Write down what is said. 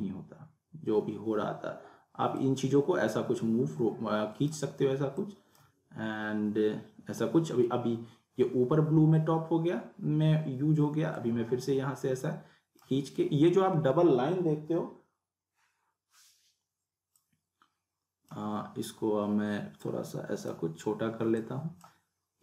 नहीं होता जो भी हो रहा था। आप इन चीज़ों को ऐसा कुछ खींच सकते हो, ऐसा कुछ एंड ऐसा कुछ। अभी ये ऊपर ब्लू में टॉप हो गया, मैं यूज हो गया। अभी मैं फिर से यहाँ से ऐसा खींच के, ये जो आप डबल लाइन देखते हो इसको मैं थोड़ा सा ऐसा कुछ छोटा कर लेता हूँ।